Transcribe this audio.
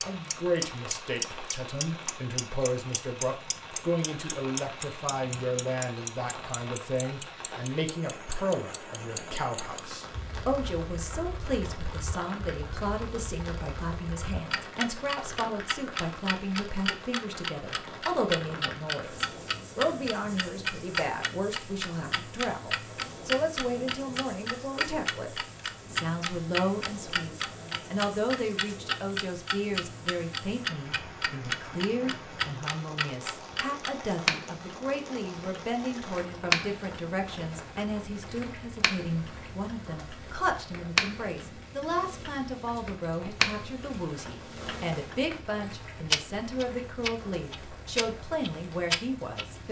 A great mistake, Chetan, interposed Mr. Brooke. Going into electrifying your land and that kind of thing, and making a perler of your cowhouse. Ojo was so pleased with the song that he applauded the singer by clapping his hands, and Scraps followed suit by clapping her padded fingers together, although they made no noise. Road beyond here is pretty bad. Worst, we shall have to travel. So let's wait until morning before we tackle it. Sounds were low and sweet, and although they reached Ojo's ears very faintly, they were clear and harmonious. Half a dozen of the great leaves were bending toward him from different directions, and as he stood hesitating, one of them clutched him in its embrace. The last plant of all the row had captured the woozy, and a big bunch in the center of the curled leaf showed plainly where he was.